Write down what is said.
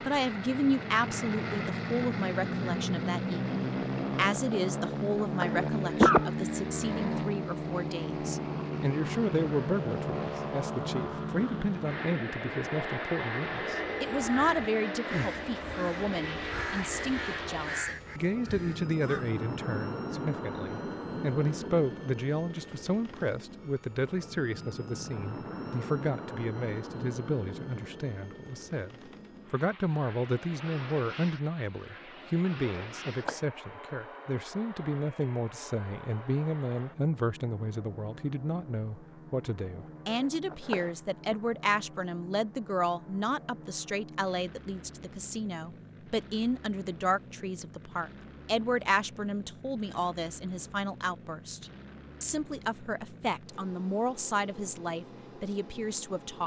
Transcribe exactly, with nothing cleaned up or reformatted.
But I have given you absolutely the whole of my recollection of that evening, as it is the whole of my recollection of the succeeding three or four days. And you're sure they were burglar tools? Asked the chief, for he depended on Andy to be his most important witness. It was not a very difficult feat for a woman instinct with jealousy. He gazed at each of the other eight in turn, significantly, and when he spoke, the geologist was so impressed with the deadly seriousness of the scene that he forgot to be amazed at his ability to understand what was said. Forgot to marvel that these men were, undeniably, human beings of exceptional character. There seemed to be nothing more to say, and being a man unversed in the ways of the world, he did not know what to do. And it appears that Edward Ashburnham led the girl not up the straight alley that leads to the casino, but in under the dark trees of the park. Edward Ashburnham told me all this in his final outburst, simply of her effect on the moral side of his life that he appears to have taught.